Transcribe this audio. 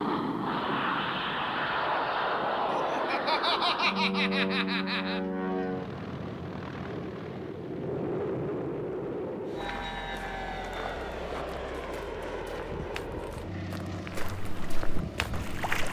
(no speech)